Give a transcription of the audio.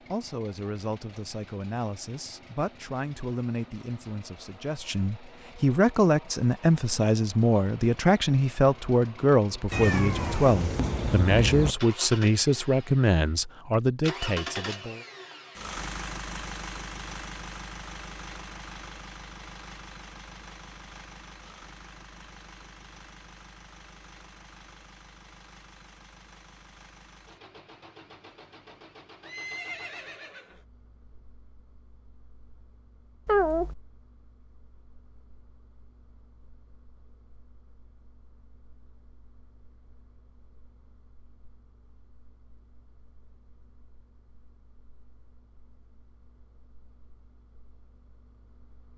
Also as a result of the psychoanalysis, but trying to eliminate the influence of suggestion, he recollects and emphasizes more the attraction he felt toward girls before the age of 12. The measures which Sunesis recommends are the dictates of a boy.